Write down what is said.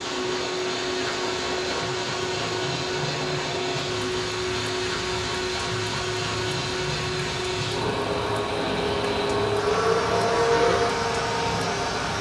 (no speech)